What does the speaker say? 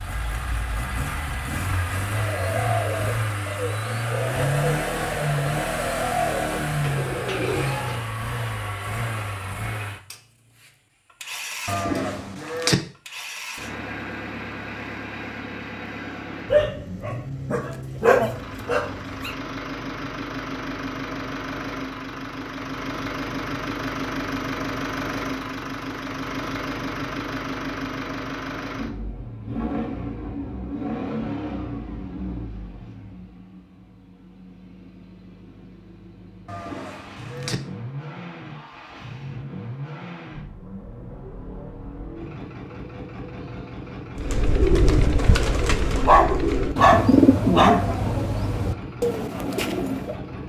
Wow.